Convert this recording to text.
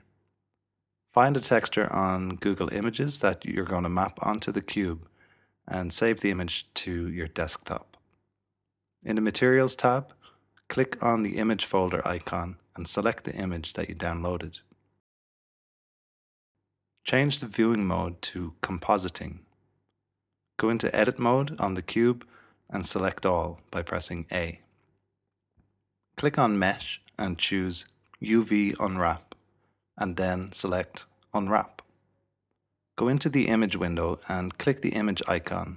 Find a texture on Google Images that you're going to map onto the cube and save the image to your desktop. In the Materials tab, click on the image folder icon and select the image that you downloaded. Change the viewing mode to compositing. Go into edit mode on the cube and select all by pressing A. Click on Mesh and choose UV Unwrap and then select Unwrap. Go into the image window and click the image icon